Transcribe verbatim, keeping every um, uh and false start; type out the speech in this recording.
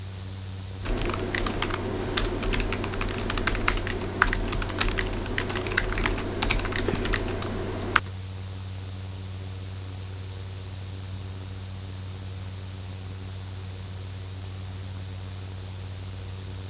(no speech)